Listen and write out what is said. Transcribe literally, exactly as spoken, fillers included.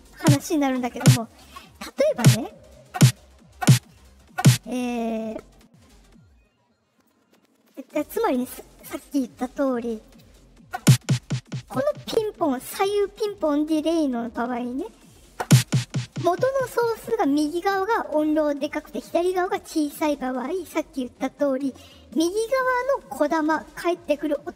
話になるんだけども、例えばね、えー、つまりね、さっき言った通り、このピンポン、左右ピンポンディレイの場合ね、元のソースが右側が音量でかくて左側が小さい場合、さっき言った通り、右側の小玉、返ってくる音